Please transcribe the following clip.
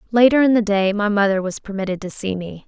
Later in the day, my mother was permitted to see me.